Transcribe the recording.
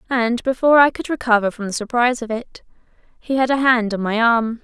and before I could recover from the surprise of it, he had a hand on my arm.